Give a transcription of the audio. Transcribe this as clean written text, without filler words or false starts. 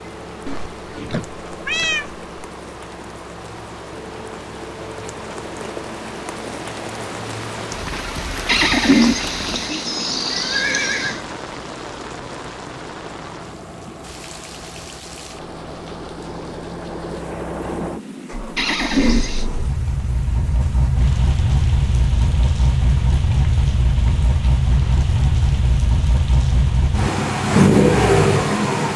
(no speech)